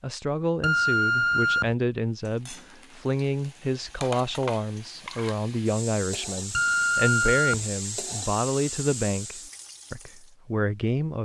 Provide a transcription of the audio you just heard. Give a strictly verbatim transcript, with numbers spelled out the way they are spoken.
A struggle ensued, which ended in Zeb flinging his colossal arms around the young Irishman and bearing him bodily to the bank, where a game of